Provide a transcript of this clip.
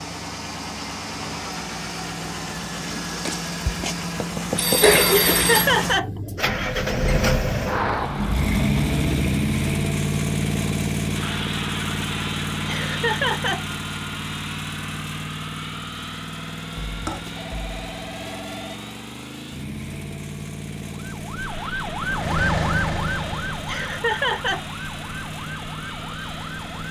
(no speech)